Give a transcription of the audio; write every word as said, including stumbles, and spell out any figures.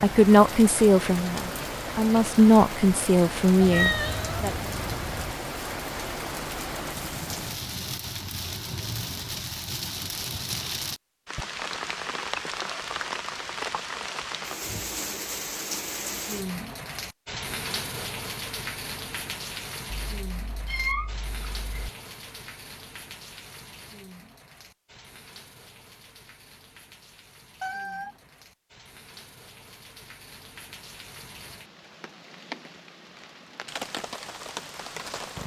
I could not conceal from her. I must not conceal from you. That